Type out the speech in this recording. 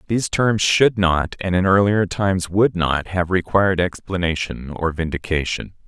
These terms should not, and in earlier times would not, have required explanation or vindication.